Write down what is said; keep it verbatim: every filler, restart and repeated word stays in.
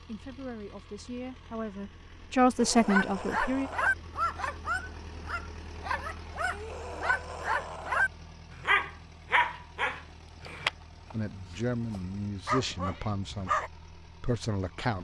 In February of this year, however, Charles the Second, after a period and a German musician upon some personal account